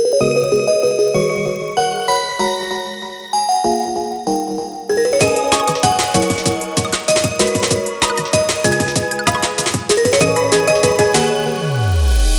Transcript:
(no speech)